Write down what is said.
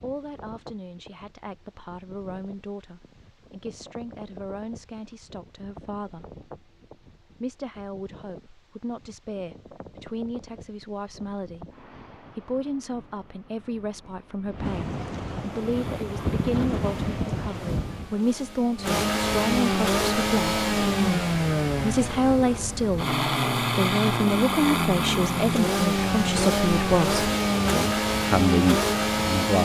All that afternoon she had to act the part of a Roman daughter, and give strength out of her own scanty stock to her father. Mr. Hale would hope, would not despair, between the attacks of his wife's malady. He buoyed himself up in every respite from her pain, and believed that it was the beginning of ultimate recovery, when Mrs. Thornton, strong and conscious with life. Mrs. Hale lay still, although from the look on her face she was evidently conscious of who it was.